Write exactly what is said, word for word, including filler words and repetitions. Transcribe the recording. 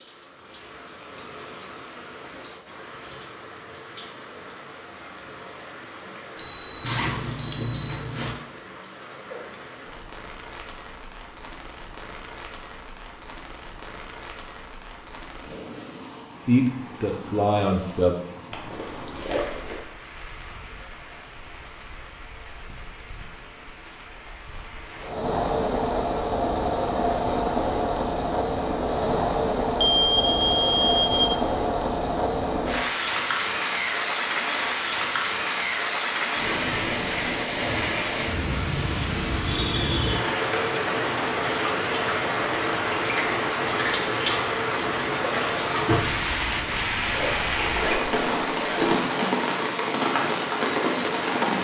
Eat the fly on feather.